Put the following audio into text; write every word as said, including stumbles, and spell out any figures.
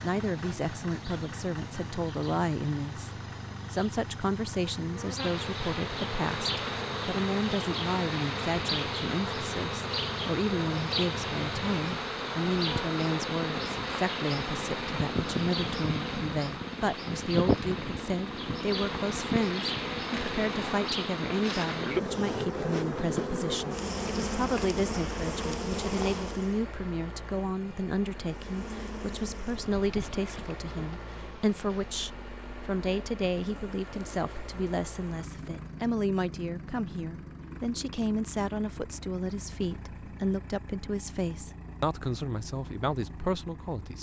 Neither of these excellent public servants had told a lie in this. Some such conversations as those reported had passed, but a man doesn't lie when he exaggerates an emphasis, or even when he gives, by a tone, a meaning to a man's words exactly opposite to that which another tone would convey. But, as the old Duke had said, they were close friends, and prepared to fight together any battle which might keep them in their present position. It was probably this encouragement which had enabled the new Premier to go on with an undertaking which was personally distasteful to him, and for which from day to day he believed himself to be less and less fit. "Emily, my dear, come here." Then she came and sat on a footstool at his feet, and looked up into his face. "Not concern myself about his personal qualities.